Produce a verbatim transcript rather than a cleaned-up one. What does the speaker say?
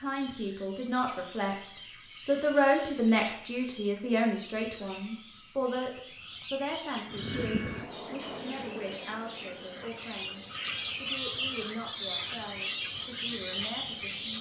Kind people did not reflect that the road to the next duty is the only straight one, or that, for their fancy too, we should never wish our children or friends to do what we would not do ourselves if we were in their position.